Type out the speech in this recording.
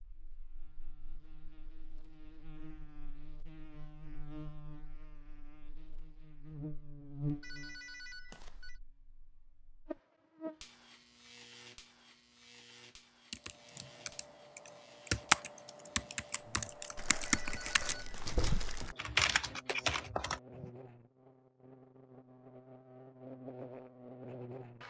(no speech)